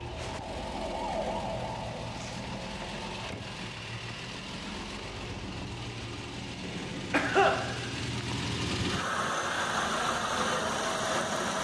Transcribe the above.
(no speech)